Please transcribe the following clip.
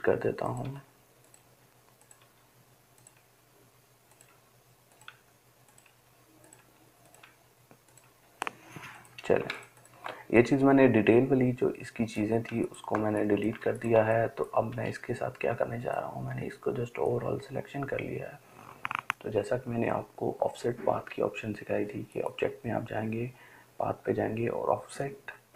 कर देता हूँ। चलें, ये चीज़ मैंने डिटेल वाली जो इसकी चीज़ें थी उसको मैंने डिलीट कर दिया है। तो अब मैं इसके साथ क्या करने जा रहा हूँ, मैंने इसको जस्ट ओवरऑल सिलेक्शन कर लिया है। तो जैसा कि मैंने आपको ऑफसेट पाथ की ऑप्शन सिखाई थी कि ऑब्जेक्ट में आप जाएंगे, पाथ पे जाएंगे और ऑफसेट